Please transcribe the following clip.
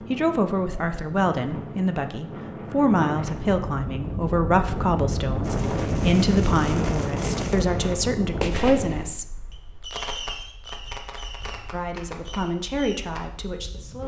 He drove over with Arthur Weldon, in the buggy, 4 miles of hill climbing over rough cobblestones into the pine forest. These are to a certain degree poisonous. Varieties of the plum and cherry tribe, to which the slow